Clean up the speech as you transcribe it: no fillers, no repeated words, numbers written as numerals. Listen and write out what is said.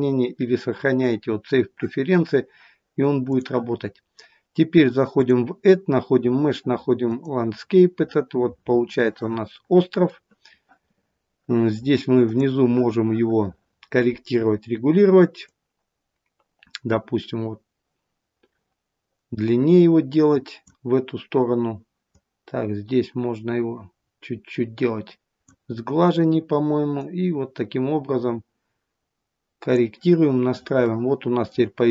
или сохраняете вот Save Preferences, и он будет работать. Теперь заходим в Add, находим Mesh, находим Landscape. Этот вот получается у нас остров. Здесь мы внизу можем его корректировать, регулировать. Допустим, вот длиннее его делать в эту сторону. Так, здесь можно его чуть-чуть делать сглаженней, по-моему. И вот таким образом корректируем, настраиваем. Вот у нас теперь появилось